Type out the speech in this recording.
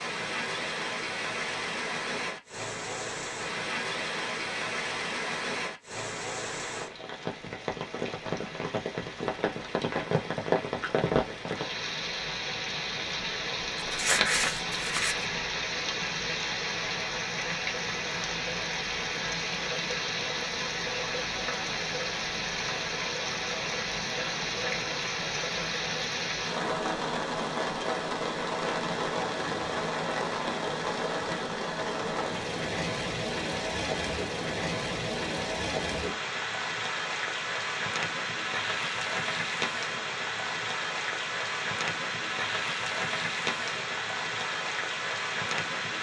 (no speech)